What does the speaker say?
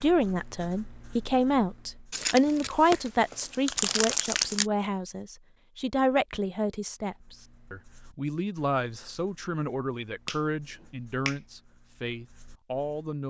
During that time he came out, and in the quiet of that street of workshops and warehouses she directly heard his steps. We lead lives so trim and orderly that courage, endurance, faith, all the